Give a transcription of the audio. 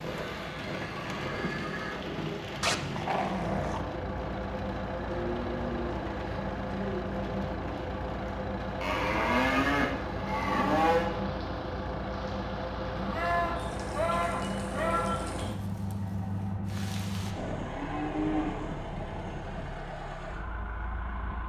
(no speech)